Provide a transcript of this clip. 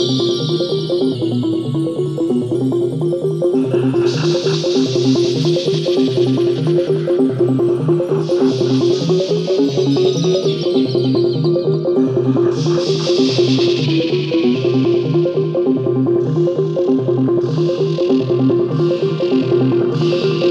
(no speech)